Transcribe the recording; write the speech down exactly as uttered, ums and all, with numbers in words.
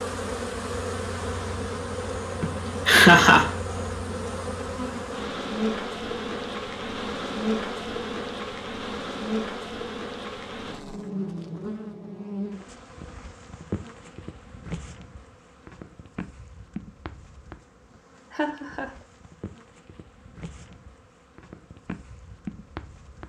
Haha. Ha ha ha.